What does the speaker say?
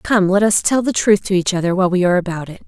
Come, let us tell the truth to each other while we are about it.